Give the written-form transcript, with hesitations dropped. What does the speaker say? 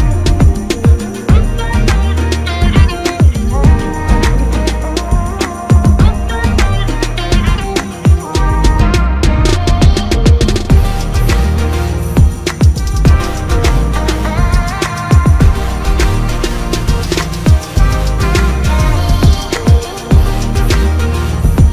(no speech)